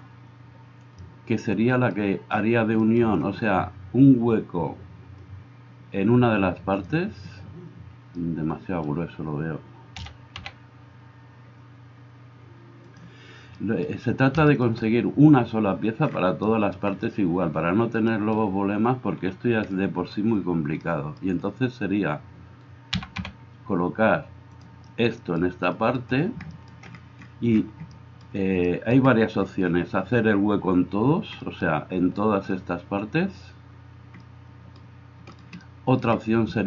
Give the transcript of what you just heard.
que sería la que haría de unión, o sea, un hueco en una de las partes. Demasiado grueso lo veo. Se trata de conseguir una sola pieza para todas las partes igual, para no tener luego problemas, porque esto ya es de por sí muy complicado. Y entonces sería colocar esto en esta parte y hay varias opciones: hacer el hueco en todos, o sea, en todas estas partes. Otra opción sería